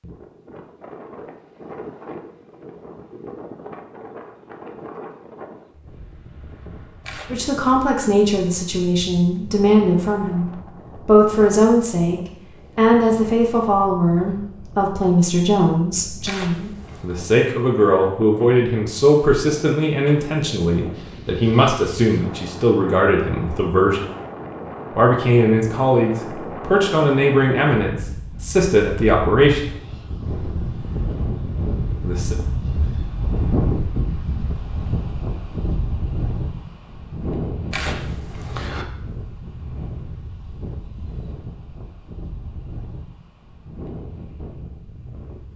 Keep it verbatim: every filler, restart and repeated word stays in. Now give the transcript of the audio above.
which the complex nature of the situation demanded from him, both for his own sake and as the faithful follower of plain Mister Jones, gentleman. For the sake of a girl who avoided him so persistently and intentionally that he must assume that she still regarded him with aversion. Barbicane and his colleagues, perched on a neighboring eminence, assisted at the operation. The sa-